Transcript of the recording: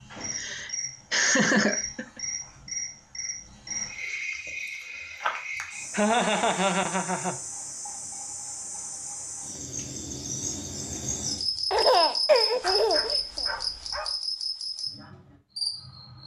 (no speech)